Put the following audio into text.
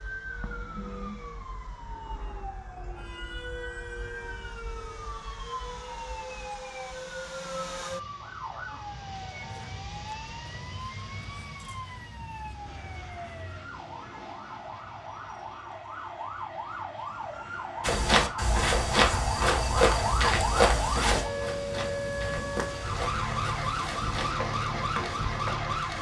Mm.